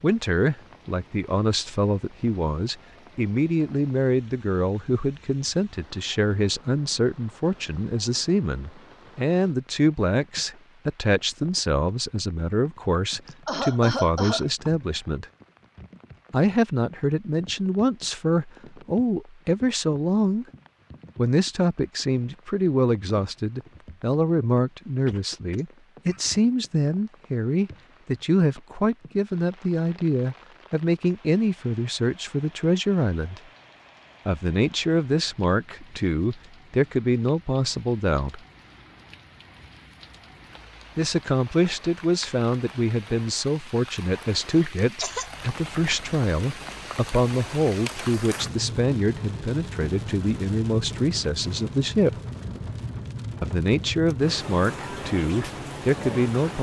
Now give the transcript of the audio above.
Winter, like the honest fellow that he was, immediately married the girl who had consented to share his uncertain fortune as a seaman, and the two blacks attached themselves, as a matter of course, to my father's establishment. I have not heard it mentioned once for, ever so long. When this topic seemed pretty well exhausted, Ella remarked nervously, "It seems then, Harry, that you have quite given up the idea of making any further search for the treasure island." Of the nature of this mark, too, there could be no possible doubt. This accomplished, it was found that we had been so fortunate as to hit, at the first trial, upon the hole through which the Spaniard had penetrated to the innermost recesses of the ship. Of the nature of this mark, too, there could be no